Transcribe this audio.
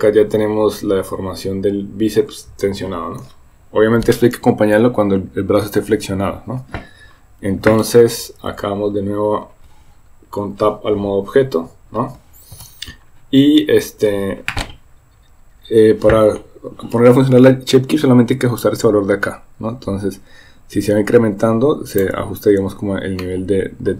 Acá ya tenemos la deformación del bíceps tensionado, ¿no? Obviamente esto hay que acompañarlo cuando el brazo esté flexionado, ¿no? Entonces acá vamos de nuevo con tap al modo objeto, ¿no? Y para poner a funcionar la ShapeKey solamente hay que ajustar este valor de acá, ¿no? Entonces si se va incrementando se ajusta, digamos, como el nivel de